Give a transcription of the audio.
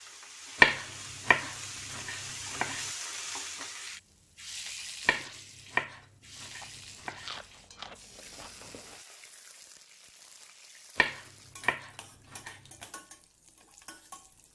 (no speech)